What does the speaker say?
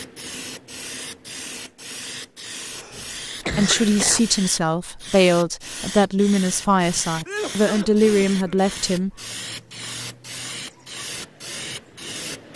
And should he seat himself, veiled, at that luminous fireside, where a delirium had left him,